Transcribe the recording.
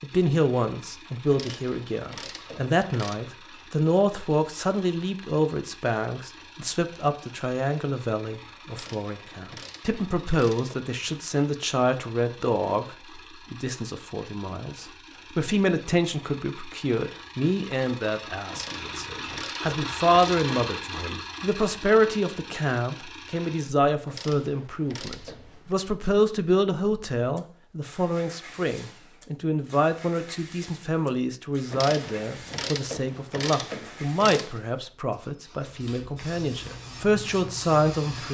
I'd been here once and will be here again. And that night, the North Fork suddenly leaped over its banks and swept up the triangular valley of Roaring Camp. Pippin proposed that they should send a child to Red Dog, a distance of 40 miles, where female attention could be procured. Me and that ass, he would say, had been father and mother to him. With the prosperity of the camp came a desire for further improvement. It was proposed to build a hotel the following spring, and to invite 1 or 2 decent families to reside there for the sake of the lucky, who might perhaps profit by female companionship. First showed signs of improvement.